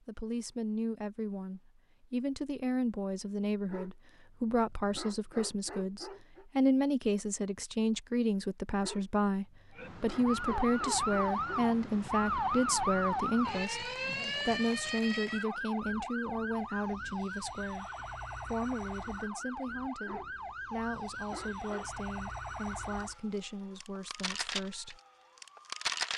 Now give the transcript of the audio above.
The policeman knew everyone, even to the errand boys of the neighborhood, who brought parcels of Christmas goods, and in many cases had exchanged greetings with the passers-by, but he was prepared to swear, and, in fact, did swear at the inquest, that no stranger either came into or went out of Geneva Square. Formerly it had been simply haunted. Now it was also blood-stained, and its last condition was worse than its first.